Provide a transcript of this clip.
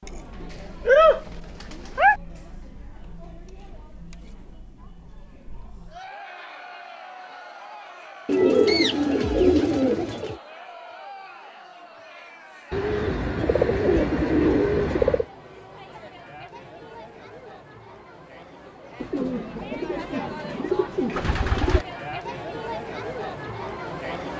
(no speech)